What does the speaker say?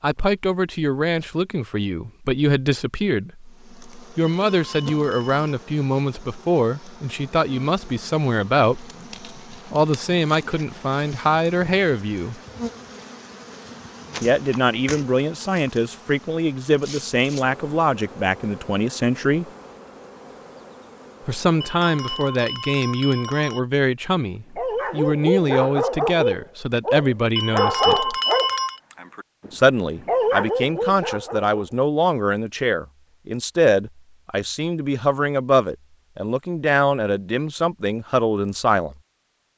I piped over to your ranch looking for you, but you had disappeared. Your mother said you were around a few moments before, and she thought you must be somewhere about. All the same, I couldn't find hide or hair of you. Yet did not even brilliant scientists frequently exhibit the same lack of logic back in the 20th century? For some time before that game, you and Grant were very chummy. You were nearly always together, so that everybody noticed it. Suddenly, I became conscious that I was no longer in the chair. Instead, I seemed to be hovering above it, and looking down at a dim something huddled in silence.